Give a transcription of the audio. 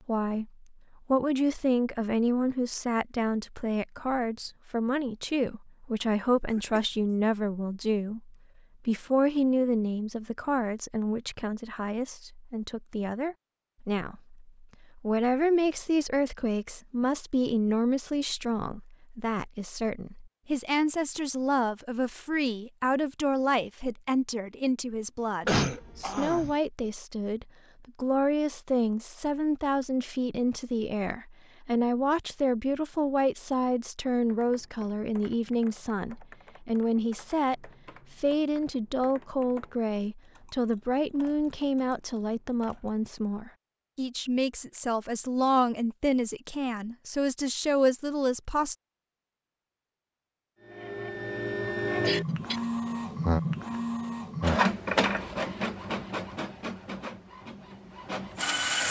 Why, what would you think of anyone who sat down to play at cards, for money too, which I hope and trust you never will do, before he knew the names of the cards and which counted highest and took the other? Now, whatever makes these earthquakes must be enormously strong, that is certain. His ancestors' love of a free, out-of-door life had entered into his blood. Snow white they stood, the glorious things 7,000 feet into the air, and I watched their beautiful white sides turn rose color in the evening sun, and when he set, fade into dull cold gray, till the bright moon came out to light them up once more. Each makes itself as long and thin as it can, so as to show as little as possible.